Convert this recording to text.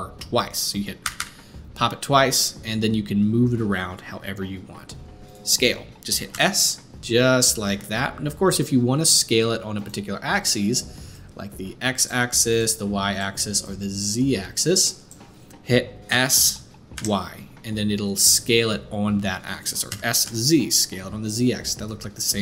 twice. So you can pop it twice, and then you can move it around however you want. Scale, just hit S, just like that. And of course, if you want to scale it on a particular axis, like the X-axis, the Y-axis, or the Z-axis, hit SY, and then it'll scale it on that axis, or SZ, scale it on the Z-axis. That looks like the same